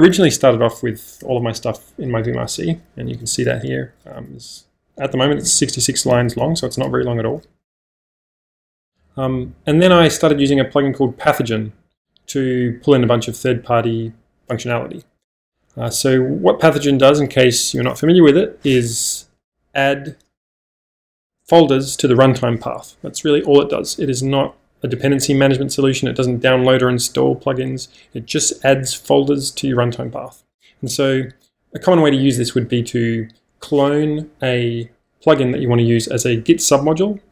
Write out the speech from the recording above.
Originally started off with all of my stuff in my VimRC, and you can see that here. At the moment it's 66 lines long, so it's not very long at all. And then I started using a plugin called Pathogen to pull in a bunch of third-party functionality. So what Pathogen does, in case you're not familiar with it, is add folders to the runtime path. That's really all it does. It is not a dependency management solution. It doesn't download or install plugins. It just adds folders to your runtime path. And so a common way to use this would be to clone a plugin that you want to use as a Git submodule